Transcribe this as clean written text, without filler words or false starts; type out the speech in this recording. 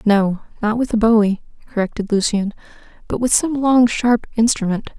No, not with a bowie, corrected Lucien, but with some long, sharp instrument.